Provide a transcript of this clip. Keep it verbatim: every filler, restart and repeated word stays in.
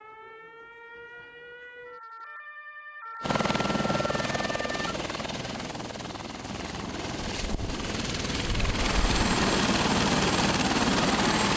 (no speech)